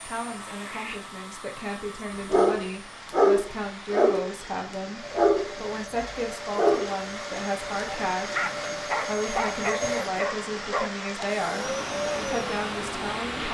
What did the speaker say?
talents and accomplishments that can't be turned into money, unless Count Druvos have them. But when such gifts fall to one that has hard cash, I wish my condition of life was as becoming as they are. Cut down this talent